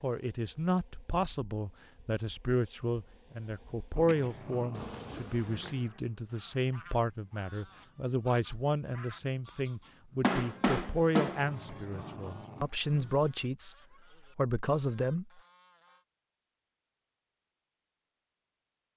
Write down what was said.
For it is not possible that a spiritual and a corporeal form should be received into the same part of matter, otherwise one and the same thing would be corporeal and spiritual. Options broadsheets, or because of them,